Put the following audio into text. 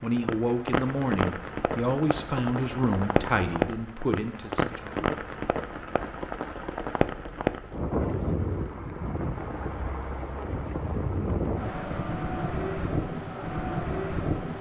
When he awoke in the morning, he always found his room tidied and put into such order.